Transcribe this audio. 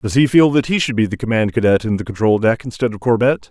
Does he feel that he should be the command cadet in the control deck instead of Corbett?